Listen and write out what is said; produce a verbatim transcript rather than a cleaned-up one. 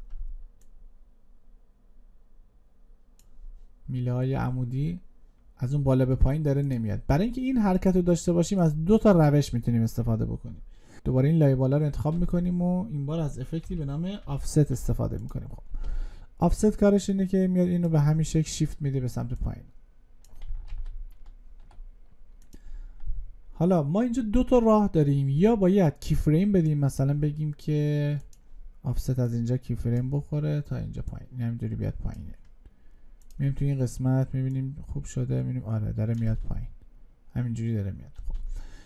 میله های عمودی از اون بالا به پایین داره نمیاد. برای اینکه این حرکت رو داشته باشیم از دو تا روش میتونیم استفاده بکنیم. دوباره این لایه بالا رو انتخاب میکنیم و این بار از افکتی به نام آفست استفاده میکنیم. خب آفست کارش اینه که میاد اینو به همین شکل شیفت میده به سمت پایین. حالا ما اینجا دو تا راه داریم، یا باید کی فریم بدیم، مثلا بگیم که آفست از اینجا کی فریم بخوره تا اینجا پایین، همینجوری بیاد پایینه. میایم تو این قسمت میبینیم خوب شده، میبینیم آره داره میاد پایین، همینجوری داره میاد. خب